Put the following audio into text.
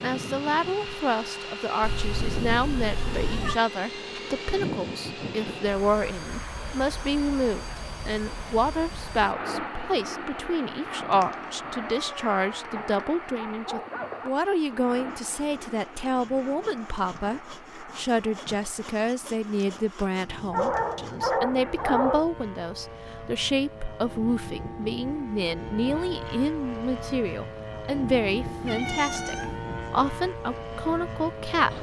As the lateral thrust of the arches is now met by each other, the pinnacles, if there were any, must be removed, and water spouts placed between each arch to discharge the double drainage of... "What are you going to say to that terrible woman, Papa?" shuddered Jessica as they neared the Brandt home. And they become bow windows, the shape of roofing being then nearly immaterial and very fantastic, often a conical cap